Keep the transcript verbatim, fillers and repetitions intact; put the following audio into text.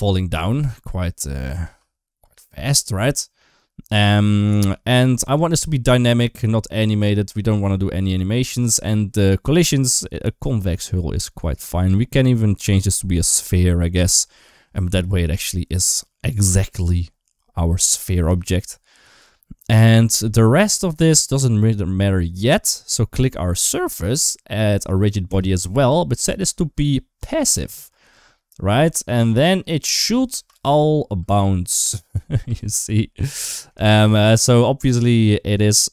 falling down quite, uh, quite fast, right? Um, and I want this to be dynamic, not animated. We don't want to do any animations. And the uh, collisions, a convex hull is quite fine. We can even change this to be a sphere, I guess. And that way it actually is exactly our sphere object. And the rest of this doesn't really matter yet. So click our surface, add a rigid body as well, but set this to be passive, right? And then it should all bounce, you see. Um, uh, so obviously it is